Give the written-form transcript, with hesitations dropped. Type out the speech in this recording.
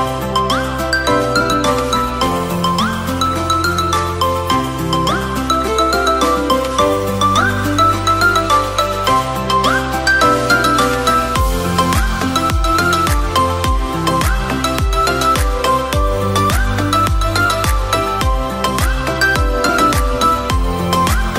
(no speech)